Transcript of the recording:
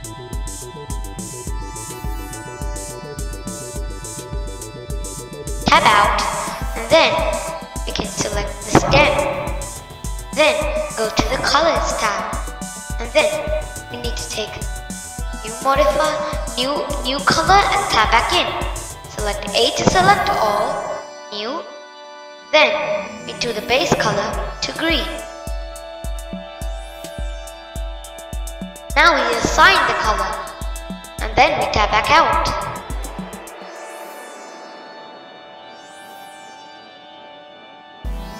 Tab out, and then we can select the stem. Then go to the colors tab, and then we need to take new color and tab back in. Select A to select all, new, then we do the base color to green. Now we assign the color, and then we tab back out.